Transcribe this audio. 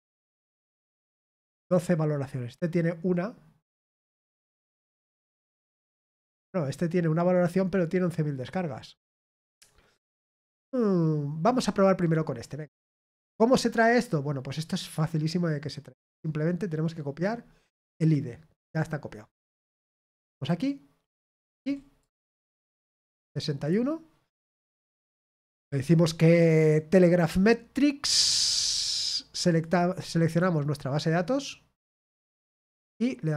12 valoraciones. Este tiene una. No, este tiene una valoración, pero tiene 11.000 descargas. Vamos a probar primero con este. Venga. ¿Cómo se trae esto? Bueno, pues esto es facilísimo de que se trae. Simplemente tenemos que copiar el ID. Ya está copiado. Vamos aquí. Y 61. Le decimos que Telegraph Metrics. Seleccionamos nuestra base de datos. Y le